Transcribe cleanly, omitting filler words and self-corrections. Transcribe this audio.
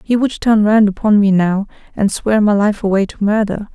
He would turn round upon me now and swear my life away to murder.